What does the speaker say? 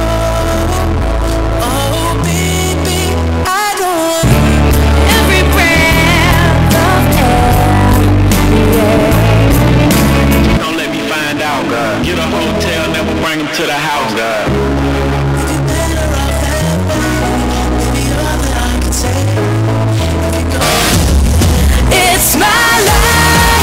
To the house, God. If you're better off that way, maybe all that I can say. It's my life.